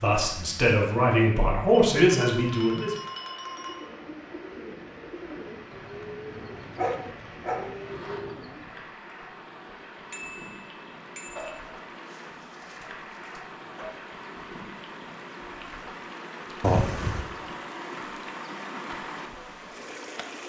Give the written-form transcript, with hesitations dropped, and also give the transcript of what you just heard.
Thus, instead of riding upon horses as we do in this,